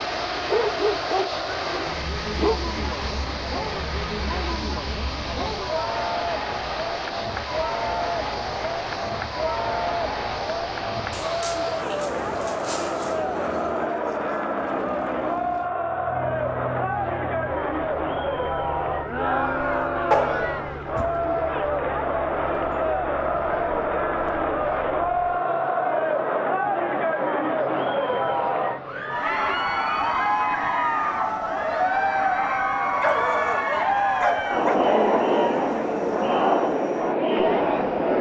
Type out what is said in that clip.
(no speech)